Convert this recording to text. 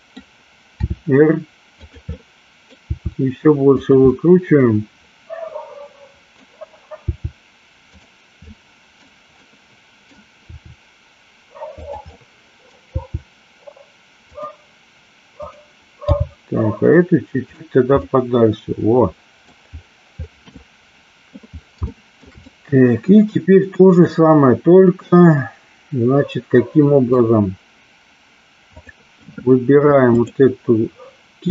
R. И все больше выкручиваем. Так, а это чуть-чуть тогда подальше. Вот. Так, и теперь то же самое, только, значит, каким образом? Выбираем вот эту